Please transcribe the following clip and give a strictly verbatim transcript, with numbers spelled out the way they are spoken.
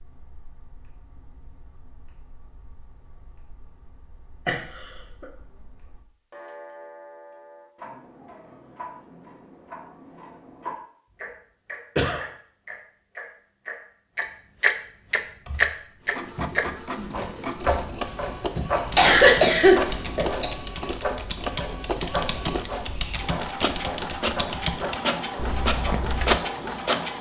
(no speech)